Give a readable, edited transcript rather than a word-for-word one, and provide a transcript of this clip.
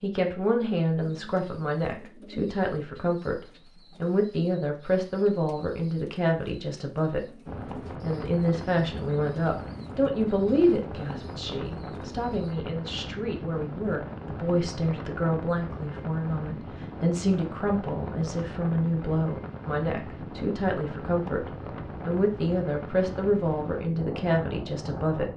He kept one hand on the scruff of my neck, too tightly for comfort, and with the other pressed the revolver into the cavity just above it. And in this fashion we went up. "Don't you believe it?" gasped she, stopping me in the street where we were. The boy stared at the girl blankly for a moment, and seemed to crumple as if from a new blow. My neck, too tightly for comfort, and with the other pressed the revolver into the cavity just above it.